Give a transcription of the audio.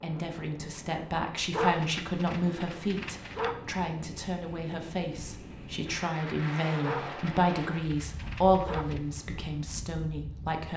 Endeavouring to step back, she found she could not move her feet. Trying to turn away her face, she tried in vain, and by degrees all her limbs became stony, like her